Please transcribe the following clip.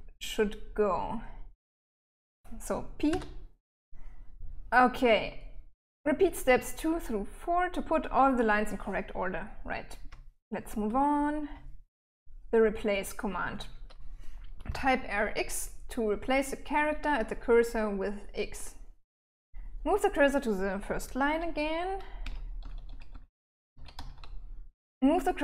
should go. So P. Okay. Repeat steps 2 through 4 to put all the lines in correct order. Right. Let's move on. The replace command. Type Rx to replace a character at the cursor with X. Move the cursor to the first line again. Move the